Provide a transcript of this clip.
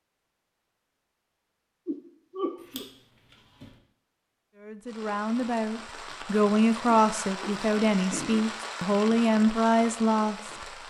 It round about, going across it without any speed. The Holy Empire is lost.